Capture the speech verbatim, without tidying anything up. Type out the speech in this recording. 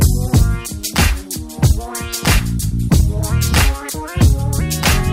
(no speech)